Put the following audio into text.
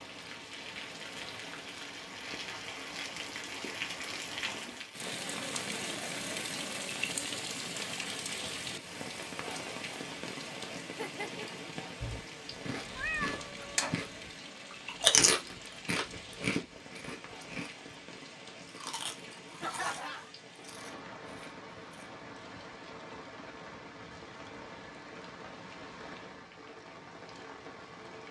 (no speech)